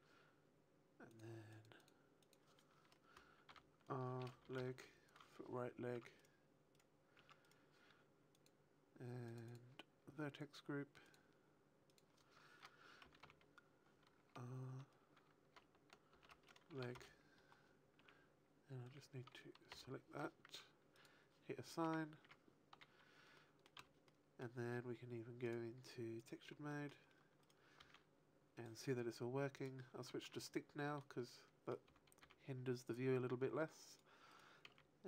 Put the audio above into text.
and then leg, foot right leg, and vertex group, leg, and I just need to select that, hit assign, and then we can even go into textured mode and see that it's all working. I'll switch to stick now because that hinders the view a little bit less.